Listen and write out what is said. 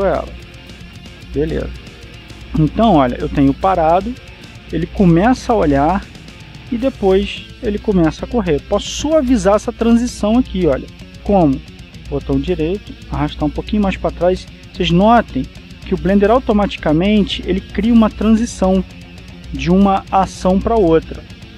ela. Beleza. Então, olha, eu tenho parado, ele começa a olhar e depois ele começa a correr. Posso suavizar essa transição aqui, olha. Como? Botão direito, arrastar um pouquinho mais para trás. Vocês notem que o Blender automaticamente ele cria uma transição de uma ação para outra.